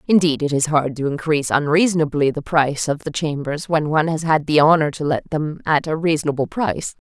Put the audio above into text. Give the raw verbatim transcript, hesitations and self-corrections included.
Indeed, it is hard to increase unreasonably the price of the chambers when one has had the honor to let them at a reasonable price.